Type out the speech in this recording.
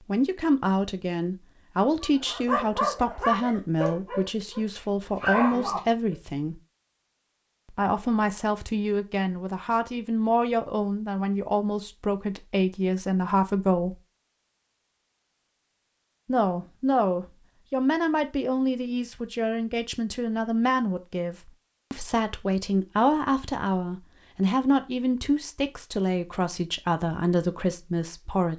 When you come out again, I will teach you how to stop the hand mill, which is useful for almost everything. I offer myself to you again with a heart even more your own than when you almost broke it 8 years and a half ago." "No, no, your manner might be only the ease which your engagement to another man would give. I have sat waiting hour after hour, and have not even 2 sticks to lay across each other under the Christmas porridge.